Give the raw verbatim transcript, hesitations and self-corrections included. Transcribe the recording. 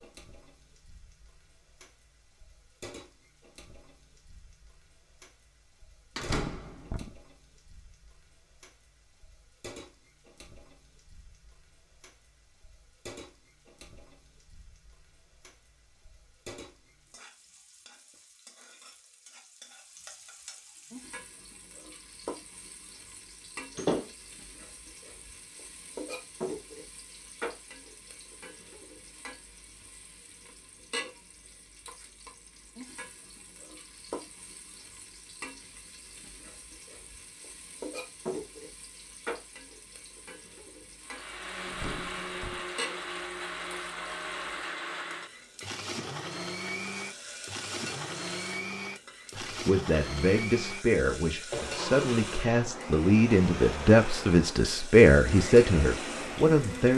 With that vague despair which suddenly cast the lead into the depths of its despair, he said to her, "What a very